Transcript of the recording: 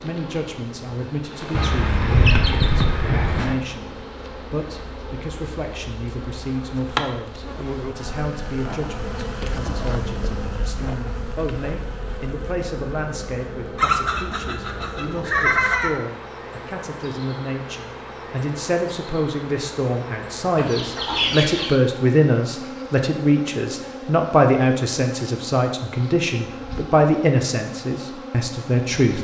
Many judgments are admitted to be truthful and accurate on information, but because reflection neither precedes nor follows, it is held to be a judgment that has its origins in understanding. Only, in the place of a landscape with classic features, you must put a storm, a cataclysm of nature, and instead of supposing this storm outside us, let it burst within us, let it reach us, not by the outer senses of sight and condition, but by the inner senses, test of their truth.